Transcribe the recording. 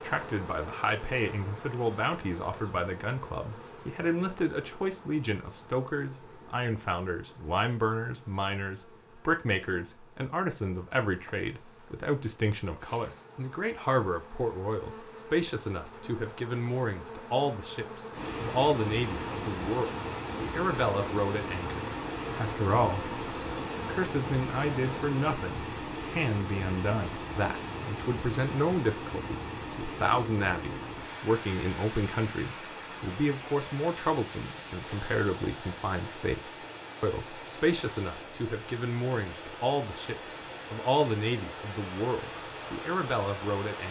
Attracted by the high pay and considerable bounties offered by the Gun Club, he had enlisted a choice legion of stokers, iron founders, lime burners, miners, brickmakers, and artisans of every trade, without distinction of colour. In the great harbour of Port Royal, spacious enough to have given moorings to all the ships of all the navies of the world, the Arabella rode at anchor. After all, the cursed thing I did for nothing can be undone. That which would present no difficulty to 1,000 navvies working in open country will be of course more troublesome in a comparatively confined space. Royal, spacious enough to have given moorings to all the ships of all the navies of the world, the Arabella rode at anchor.